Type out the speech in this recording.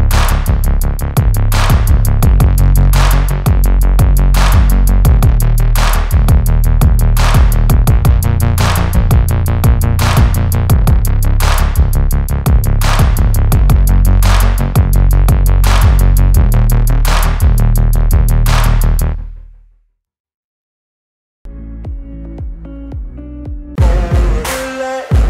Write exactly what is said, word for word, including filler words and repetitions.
(no speech)